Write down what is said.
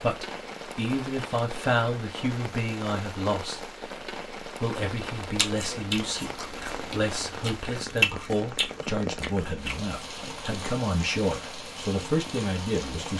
But even if I've found the human being I have lost, will everything be less elusive, less hopeless than before? George the boat had been left, had come on shore, so the first thing I did was to